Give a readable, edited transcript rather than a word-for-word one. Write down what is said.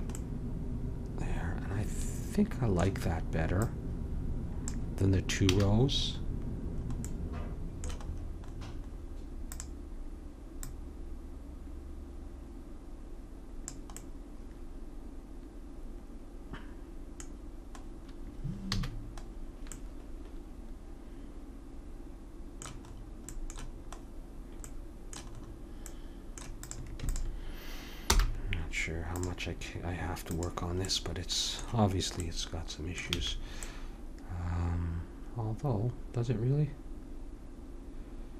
There, and I think I like that better than the 2 rows. Sure how much I have to work on this, but it's obviously it's got some issues. Although, does it really?